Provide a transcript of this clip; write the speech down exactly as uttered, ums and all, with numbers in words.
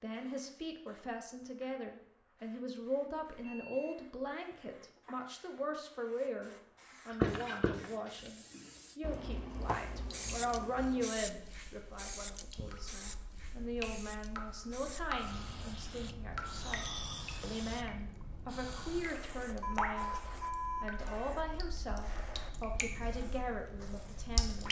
Then his feet were fastened together, and he was rolled up in an old blanket, much the worse for wear, and the want of washing. "You keep quiet, or I'll run you in," replied one of the policemen, and the old man lost no time in slinking out of sight. A man of a queer turn of mind, and all by himself, occupied a garret room of the tenement.